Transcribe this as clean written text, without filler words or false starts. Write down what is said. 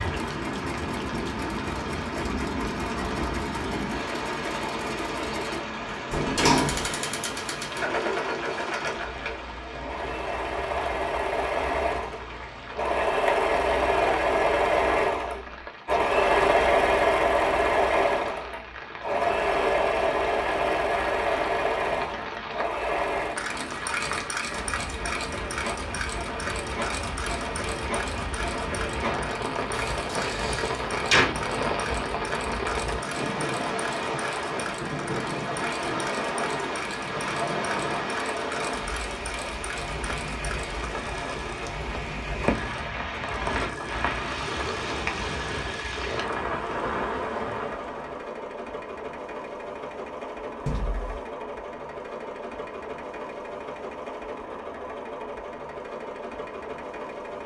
(no speech)